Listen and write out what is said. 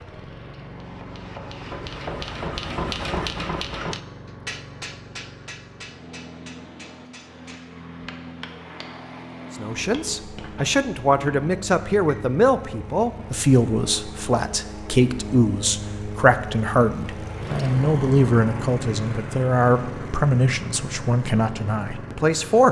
Notions? I shouldn't want her to mix up here with the mill people. The field was flat, caked ooze, cracked and hardened. I am no believer in occultism, but there are premonitions which one cannot deny. Place 4.